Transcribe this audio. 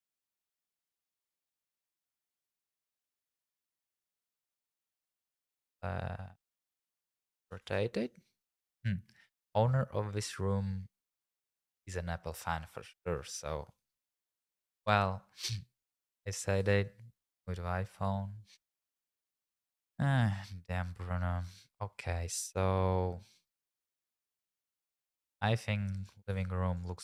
Rotate it. Owner of this room is an Apple fan for sure, so... Well, I said it with iPhone. Damn, Bruno. Okay, so... I think living room looks